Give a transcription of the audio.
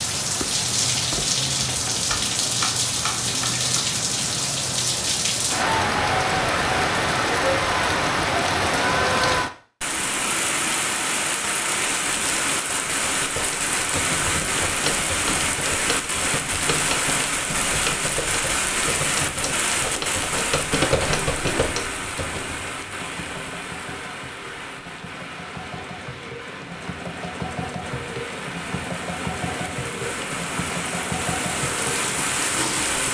(no speech)